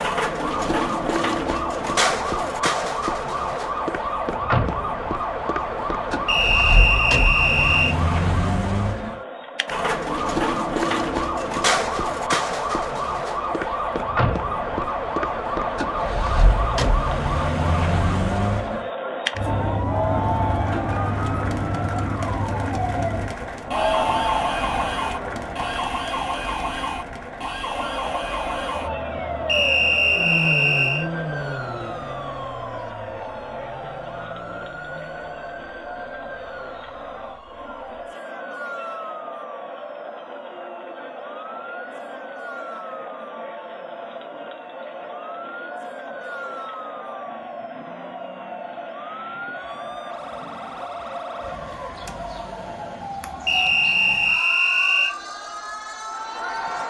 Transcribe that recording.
(no speech)